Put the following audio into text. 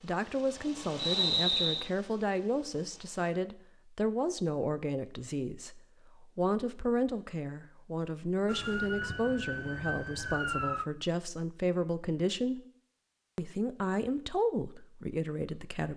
The doctor was consulted and after a careful diagnosis decided there was no organic disease. Want of parental care, want of nourishment and exposure were held responsible for Jeff's unfavorable condition. "Everything I am told," reiterated the caterpillar.